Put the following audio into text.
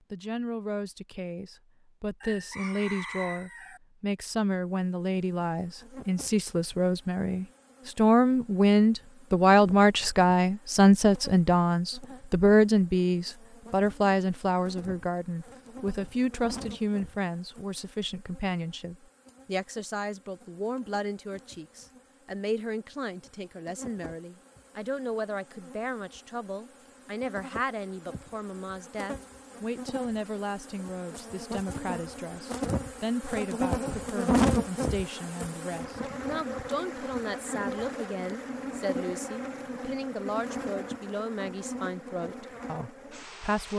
The general rose decays, but this in lady's drawer makes summer when the lady lies in ceaseless rosemary. Storm, wind, the wild March sky, sunsets and dawns, the birds and bees, butterflies and flowers of her garden, with a few trusted human friends, were sufficient companionship. The exercise brought the warm blood into her cheeks, and made her inclined to take her lesson merrily. I don't know whether I could bear much trouble. I never had any but poor Mamma's death. Wait till in everlasting robes this democrat is dressed, then prate about preferment and station and the rest. Now don't put on that sad look again, said Lucy, pinning the large brooch below Maggie's fine throat. Oh. Past